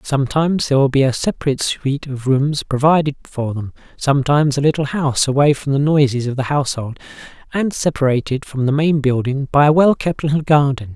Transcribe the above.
Sometimes there will be a separate suite of rooms provided for them, sometimes a little house away from the noises of the household, and separated from the main building by a well-kept little garden.